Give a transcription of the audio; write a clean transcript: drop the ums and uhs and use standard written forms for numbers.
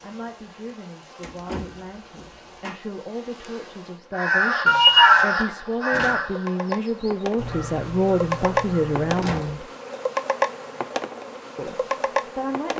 I might be driven into the wide Atlantic and feel all the tortures of starvation, or be swallowed up in the immeasurable waters that roared and buffeted around me. But I might